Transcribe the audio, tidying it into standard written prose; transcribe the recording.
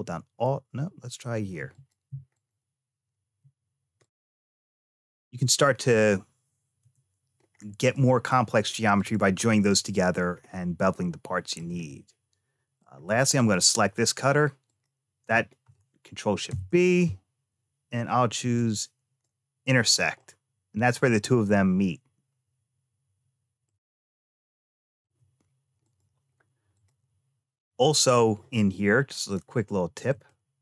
hold down Alt. No, let's try here. You can start to get more complex geometry by joining those together and beveling the parts you need. Lastly, I'm going to select this cutter. That Control-Shift-B, and I'll choose Intersect. And that's where the two of them meet. Also in here, just a quick little tip,